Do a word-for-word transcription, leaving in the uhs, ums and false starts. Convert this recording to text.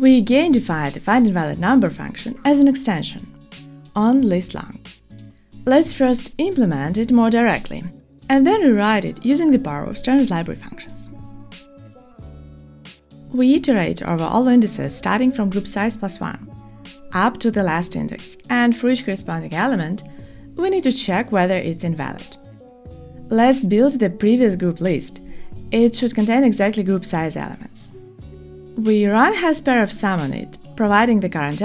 We again define the findInValidNumber function as an extension on listLong. Let's first implement it more directly, and then rewrite it using the power of standard library functions. We iterate over all indices starting from group size plus one, up to the last index, and for each corresponding element, we need to check whether it's invalid. Let's build the previous group list. It should contain exactly group size elements. We run hasPair of sum on it, providing the current